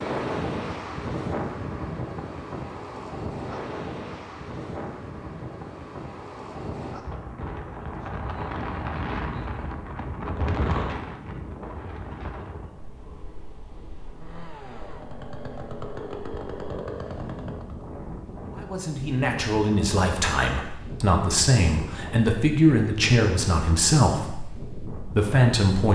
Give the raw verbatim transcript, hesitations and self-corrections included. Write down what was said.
Wasn't he natural in his lifetime? Not the same, and the figure in the chair was not himself. The phantom pointed